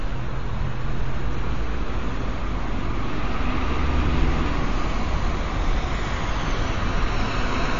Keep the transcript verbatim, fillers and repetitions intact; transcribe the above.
(no speech)